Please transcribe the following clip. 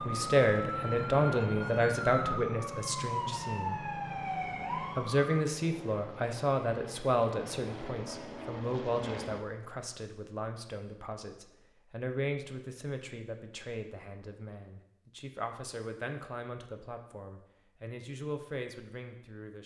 We stared, and it dawned on me that I was about to witness a strange scene. Observing the seafloor, I saw that it swelled at certain points from low bulges that were encrusted with limestone deposits and arranged with a symmetry that betrayed the hand of man. The chief officer would then climb onto the platform, and his usual phrase would ring through the